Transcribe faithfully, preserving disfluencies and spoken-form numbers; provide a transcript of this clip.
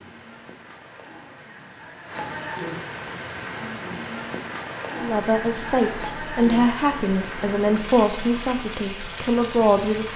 Lover as fate, and her happiness as an enforced necessity, come abroad with a